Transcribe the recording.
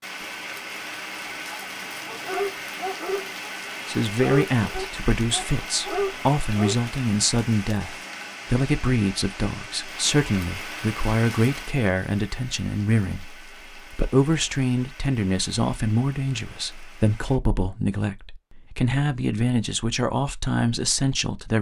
This is very apt to produce fits, often resulting in sudden death. Delicate breeds of dogs certainly require great care and attention in rearing, but overstrained tenderness is often more dangerous than culpable neglect. It can have the advantages which are oftentimes essential to their